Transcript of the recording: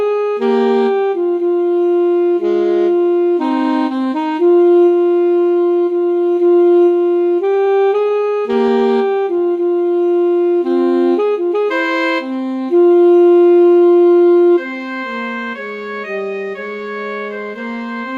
(no speech)